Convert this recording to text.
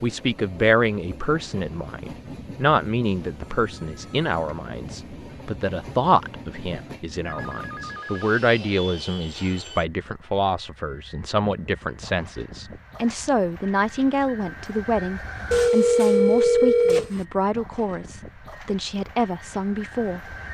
We speak of bearing a person in mind, not meaning that the person is in our minds, but that a thought of him is in our minds. The word idealism is used by different philosophers in somewhat different senses. And so the nightingale went to the wedding and sang more sweetly in the bridal chorus than she had ever sung before.